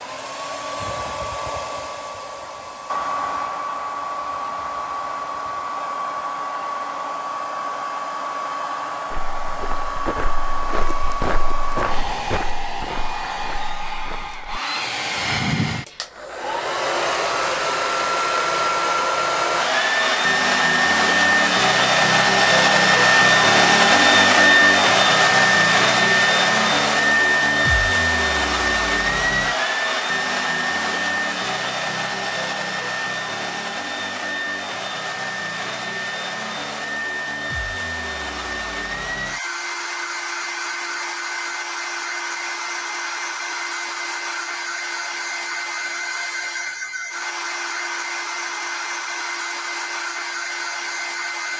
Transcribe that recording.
(no speech)